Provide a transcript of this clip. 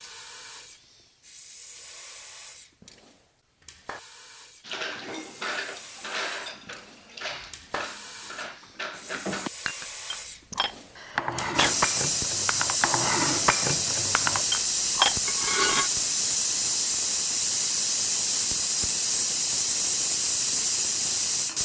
(no speech)